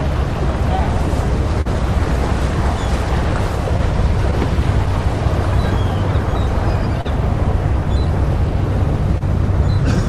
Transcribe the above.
(no speech)